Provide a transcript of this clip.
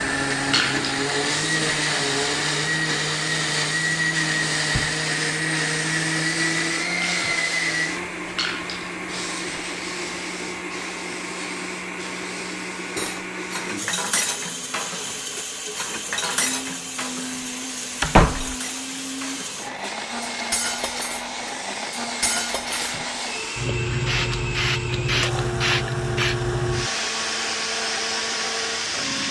(no speech)